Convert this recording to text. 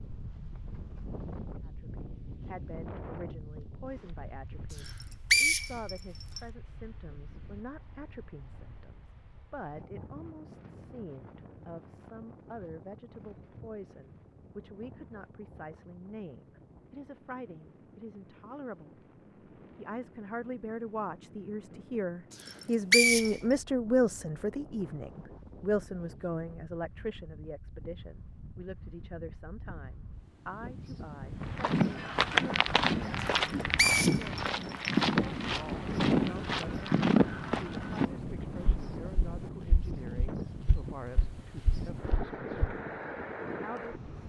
Atropine had been originally poisoned by atropine. We saw that his present symptoms were not atropine symptoms, but it almost seemed of some other vegetable poison which we could not precisely name. It is affrighting. It is intolerable. The eyes can hardly bear to watch, the ears to hear. He is bringing Mr. Wilson for the evening. Wilson was going as electrician of the expedition. We looked at each other some time, eye to eye. Aeronautical engineering, so far as to discover is concerned. Albert